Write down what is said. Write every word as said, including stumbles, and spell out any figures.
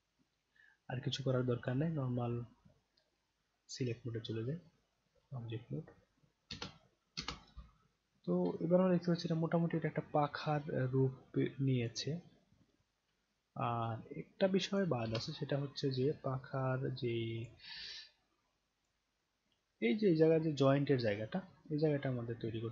আর কিছু করার দরকার নেই, নর্মাল সিলেক্ট মোডে চলে যায়, অবজেক্ট মোড। তো এবার আমরা দেখতে পাচ্ছি এটা মোটামুটি এটা একটা পাখার রূপ নিয়েছে। আর একটা বিষয় বাদ আছে, সেটা হচ্ছে যে পাখার যে এই যে জায়গা যে জয়েন্টের জায়গাটা, এই জায়গাটা আমাদের তৈরি করতে